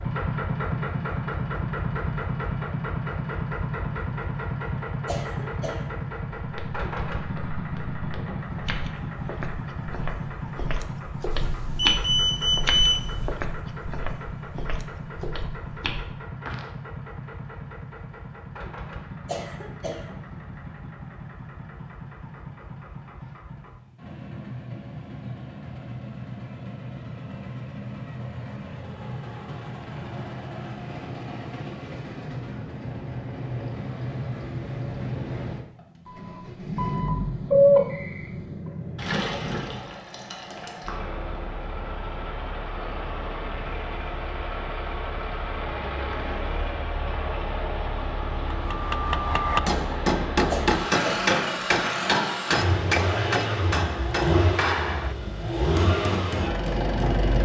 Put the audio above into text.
(no speech)